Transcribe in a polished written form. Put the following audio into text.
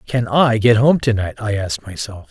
Can I get home tonight? I asked myself.